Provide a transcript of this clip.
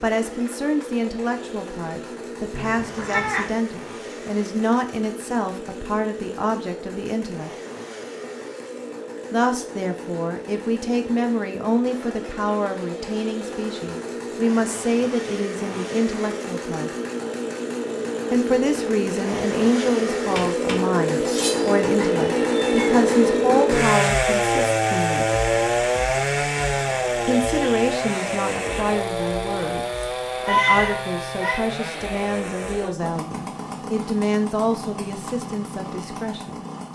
But as concerns the intellectual part, the past is accidental and is not in itself a part of the object of the intellect. Thus, therefore, if we take memory only for the power of retaining species, we must say that it is in the intellectual part. And for this reason, an angel is called a mind, or an intellect, because his whole power consists in it. Consideration is not acquired in words, and articles so precious demands a real value. It demands also the assistance of discretion.